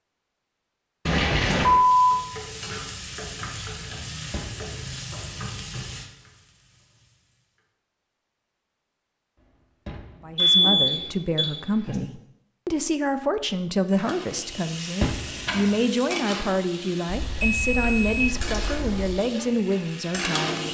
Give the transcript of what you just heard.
by his mother to bear her company. To seek our fortune till the harvest comes in. You may join our party if you like, and sit on Nettie's crupper when your legs and wings are tired.